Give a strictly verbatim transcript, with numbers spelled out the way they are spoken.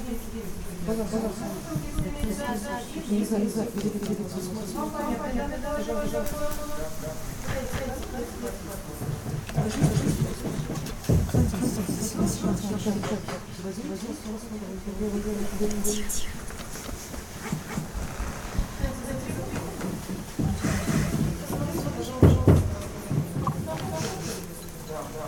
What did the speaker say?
(no speech)